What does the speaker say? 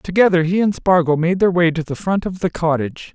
Together he and Spargo made their way to the front of the cottage.